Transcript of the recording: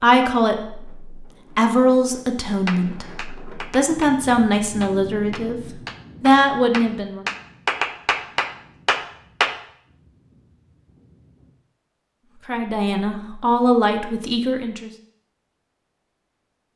I call it Averil's Atonement. Doesn't that sound nice and alliterative? That wouldn't have been wrong. Cried Diana, all alight with eager interest.